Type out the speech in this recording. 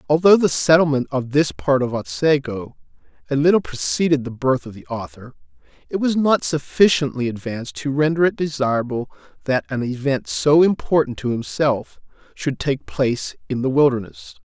Although the settlement of this part of Otsego a little preceded the birth of the author, it was not sufficiently advanced to render it desirable that an event so important to himself should take place in the wilderness.